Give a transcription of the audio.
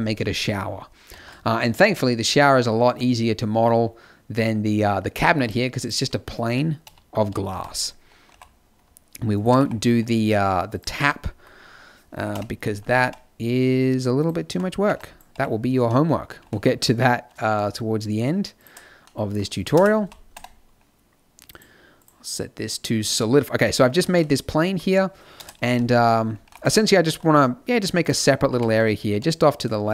make it a shower. And thankfully, the shower is a lot easier to model than the cabinet here because it's just a plane of glass. We won't do the tap because that is a little bit too much work. That will be your homework. We'll get to that towards the end of this tutorial. I'll set this to solidify. Okay, so I've just made this plane here, and essentially I just want to just make a separate little area here just off to the left.